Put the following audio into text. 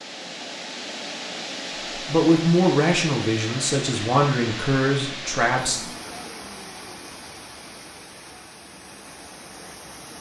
But with more rational visions, such as wandering curs, traps,